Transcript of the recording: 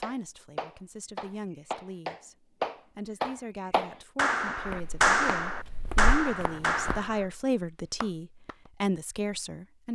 finest flavor consist of the youngest leaves. And as these are gathered at 4 different periods of the year, the younger the leaves, the higher flavored the tea, and the scarcer,